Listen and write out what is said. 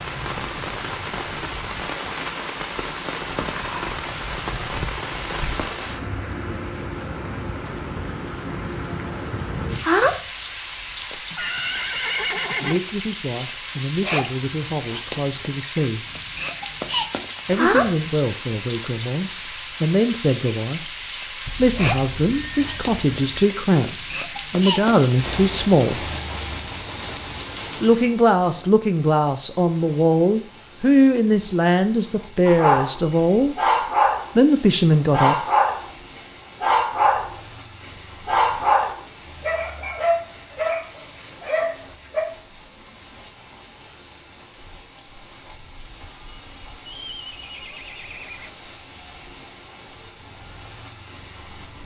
Lived with his wife in a miserable little hovel close to the sea. Everything went well for a week or more, and then said the wife, "Listen, husband, this cottage is too cramped, and the garden is too small. Looking glass on the wall, who in this land is the fairest of all?" Then the fisherman got up.